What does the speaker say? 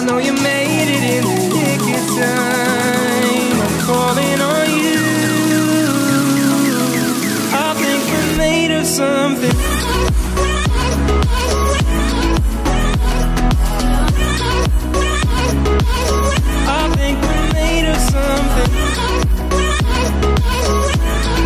know you made it in the nick of time. I'm calling on you. I think we're made of something. I think we're made of something.